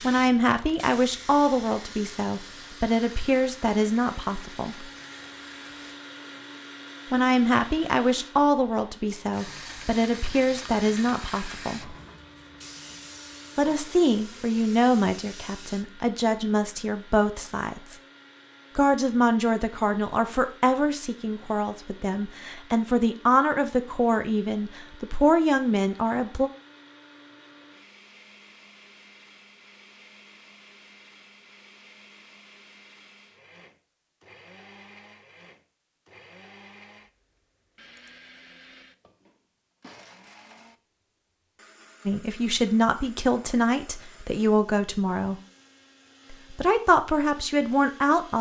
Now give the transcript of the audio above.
When I am happy, I wish all the world to be so, but it appears that is not possible. When I am happy, I wish all the world to be so, but it appears that is not possible. Let us see, for you know, my dear Captain, a judge must hear both sides. Guards of Monsieur the Cardinal are forever seeking quarrels with them, and for the honor of the corps even, the poor young men are if you should not be killed tonight, that you will go tomorrow. But I thought perhaps you had worn out